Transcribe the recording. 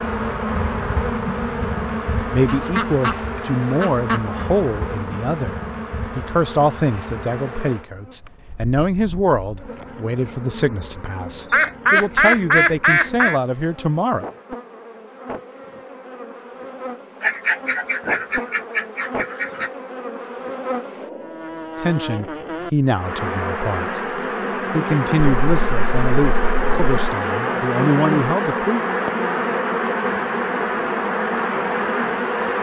may be equal to more than the whole in the other. He cursed all things that daggled petticoats, and knowing his world, waited for the sickness to pass. He will tell you that they can sail out of here tomorrow. Tension, he now took no part. He continued listless and aloof. Silverstone, the only one who held the clue,